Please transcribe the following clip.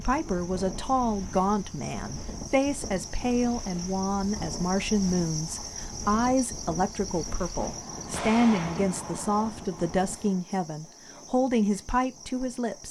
Piper was a tall, gaunt man, face as pale and wan as Martian moons, eyes electrical purple, standing against the soft of the dusking heaven, holding his pipe to his lips